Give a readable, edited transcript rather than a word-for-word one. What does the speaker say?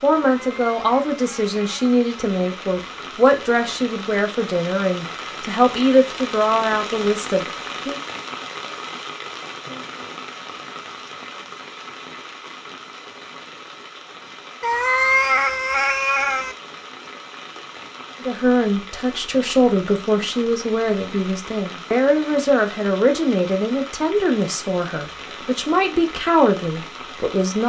4 months ago, all the decisions she needed to make were what dress she would wear for dinner and to help Edith to draw out the list of to her and touched her shoulder before she was aware that he was there. Very reserve had originated in a tenderness for her, which might be cowardly, but was not